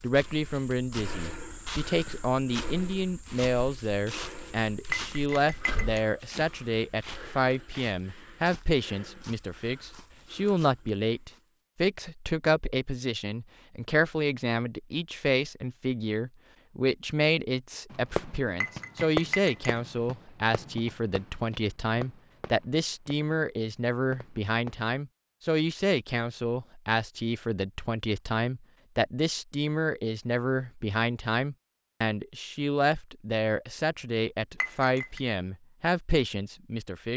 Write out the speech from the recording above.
directly from Brindisi. She takes on the Indian males there, and she left there Saturday at 5 p.m. Have patience, Mr. Fix. She will not be late." Fix took up a position and carefully examined each face and figure which made its appearance. "So you say, Counsel," asked he for the 20th time, "that this steamer is never behind time?" "So you say, Counsel," asked he for the 20th time, "that this steamer is never behind time, and she left there Saturday at 5 p.m. Have patience, Mr. Fix."